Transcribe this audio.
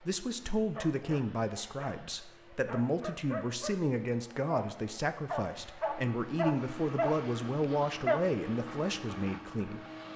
This was told to the king by the scribes, that the multitude were sinning against God as they sacrificed, and were eating before the blood was well washed away, and the flesh was made clean.